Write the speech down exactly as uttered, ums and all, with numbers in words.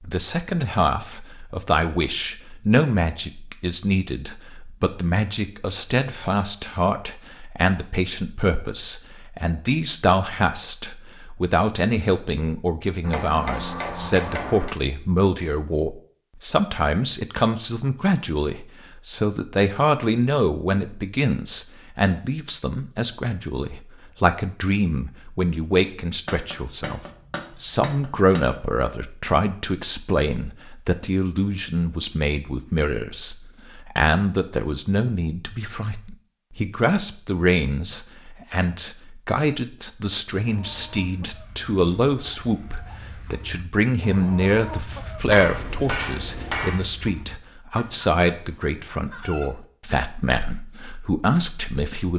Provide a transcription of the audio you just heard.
The second half of thy wish no magic is needed, but the magic of steadfast heart and the patient purpose, and these thou hast, without any helping or giving of ours, said the portly Mouldiwarp. Sometimes it comes to them gradually, so that they hardly know when it begins, and leaves them as gradually, like a dream when you wake and stretch yourself. Some grown-up or other tried to explain that the illusion was made with mirrors, and that there was no need to be frightened. He grasped the reins and guided the strange steed to a low swoop that should bring him near the flare of torches in the street outside the great front door. Fat Man, who asked him if he would